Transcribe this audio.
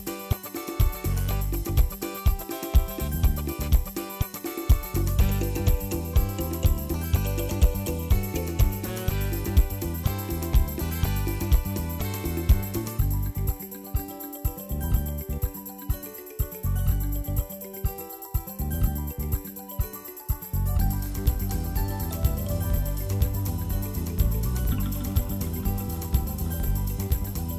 (no speech)